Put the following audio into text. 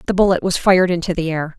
The bullet was fired into the air.